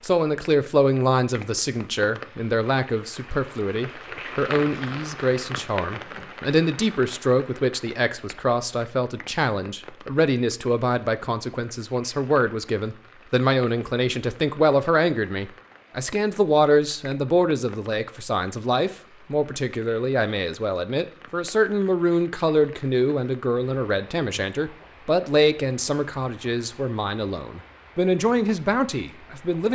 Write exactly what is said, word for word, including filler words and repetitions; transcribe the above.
It's all in the clear flowing lines of the signature, in their lack of superfluity, her own ease, grace, and charm. And in the deeper stroke with which the X was crossed, I felt a challenge, a readiness to abide by consequences once her word was given. Then my own inclination to think well of her angered me. I scanned the waters and the borders of the lake for signs of life, more particularly, I may as well admit, for a certain maroon-colored canoe and a girl in a red tam-o'-shanter, but lake and summer cottages were mine alone. Been enjoying his bounty. I've been living